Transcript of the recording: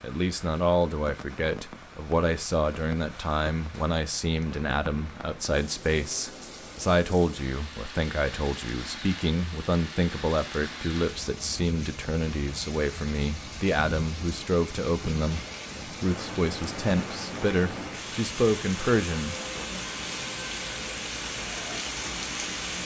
at least not all do I forget, of what I saw during that time when I seemed an atom outside space. As I told you, or think I told you, speaking with unthinkable effort to lips that seemed eternities away from me, the atom who strove to open them. Ruth's voice was tense, bitter. She spoke in Persian.